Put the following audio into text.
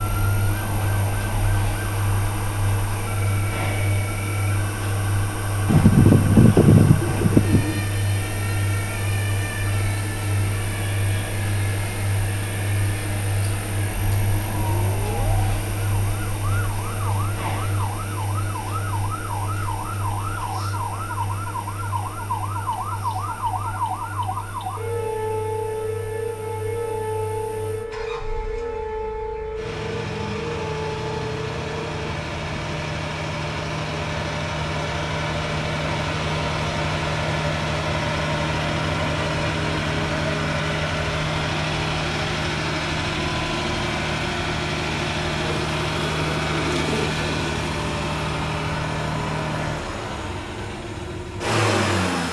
(no speech)